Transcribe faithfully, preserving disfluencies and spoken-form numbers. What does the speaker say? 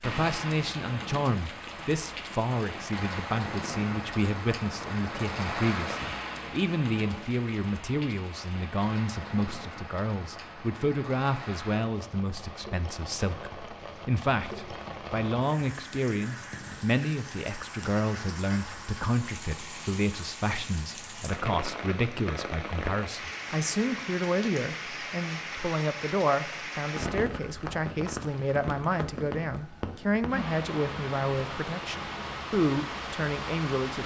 For fascination and charm, this far exceeded the banquet scene which we had witnessed on the Theathin previously. Even the inferior materials in the gowns of most of the girls would photograph as well as the most expensive silk. In fact, by long experience, many of the extra girls had learned to counterfeit the latest fashions at a cost ridiculous by comparison. I soon cleared away the earth, and pulling up the door, found a staircase which I hastily made up my mind to go down, carrying my hatchet with me by way of protection. Who, turning angrily to